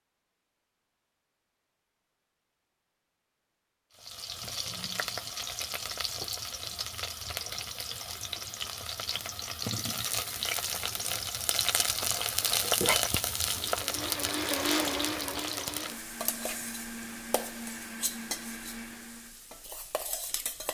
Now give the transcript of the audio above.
(no speech)